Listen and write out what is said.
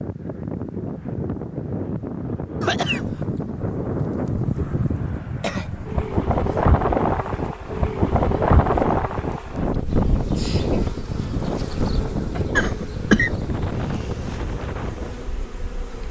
(no speech)